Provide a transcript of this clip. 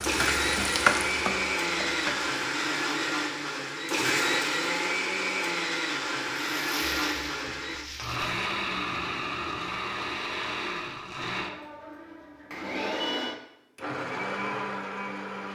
(no speech)